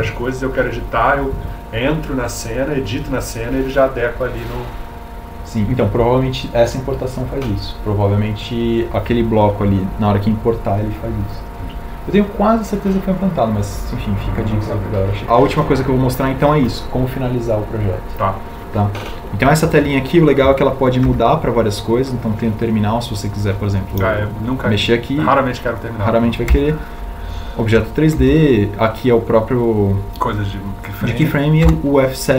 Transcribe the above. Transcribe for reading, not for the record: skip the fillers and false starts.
as coisas, eu quero editar, eu entro na cena, edito na cena e ele já adequa ali no... Sim, então provavelmente essa importação faz isso. Provavelmente aquele bloco ali, na hora que importar, ele faz isso. Eu tenho quase certeza que foi implantado, mas enfim, fica a dica pra galera. A última coisa que eu vou mostrar então é isso, como finalizar o projeto. Tá. Então essa telinha aqui, o legal é que ela pode mudar para várias coisas, então tem o terminal, se você quiser, por exemplo, mexer aqui. Raramente quero terminal. Raramente vai querer. Objeto 3D, aqui é o próprio... Coisa de keyframe e o F7